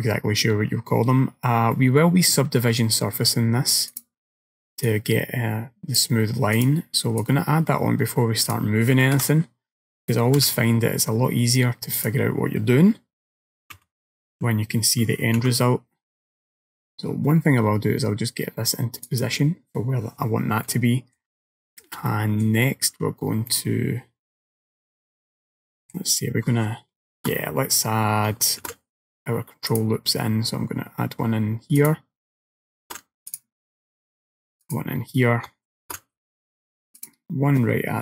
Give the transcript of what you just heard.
exactly sure what you'll call them. We will be subdivision surfacing this to get the smooth line. So we're going to add that on before we start moving anything, because I always find that it's a lot easier to figure out what you're doing when you can see the end result. So one thing I will do is I'll just get this into position for where I want that to be. And next we're going to, let's see, we're going to, let's add our control loops in. So I'm going to add one in here, one in here, one right at